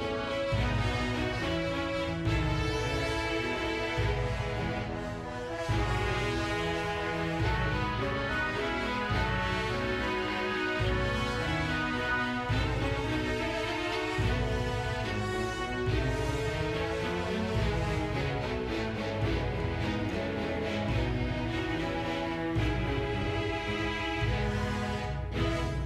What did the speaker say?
(no speech)